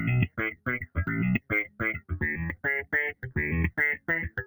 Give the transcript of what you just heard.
(no speech)